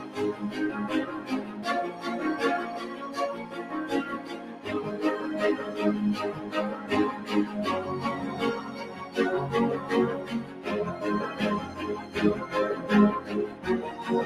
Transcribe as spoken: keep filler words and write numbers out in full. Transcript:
(no speech)